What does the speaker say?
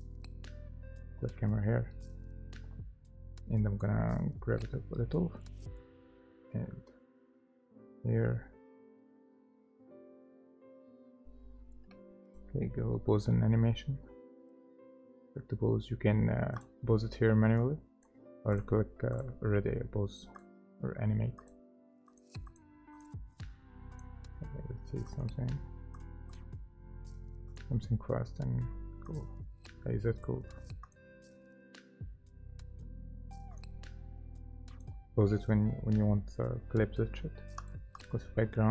this camera here, and I'm gonna grab it a little, and here. Okay, go pause an animation. Click to pause. You can pause it here manually, or click already pause or animate. Okay, let's see something fast and cool. Okay, is that cool? Pause it when you want clip that shit. Go to background.